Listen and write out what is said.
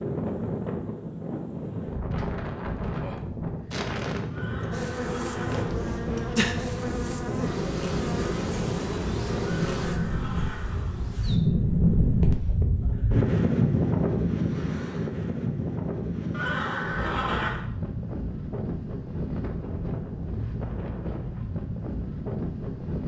(no speech)